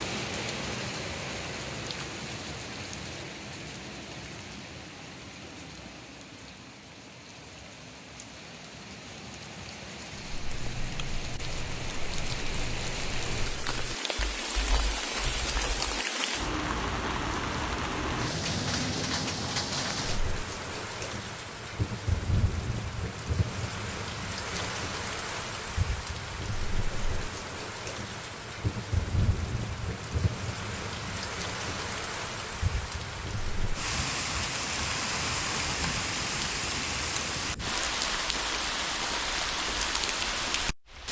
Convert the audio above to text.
(no speech)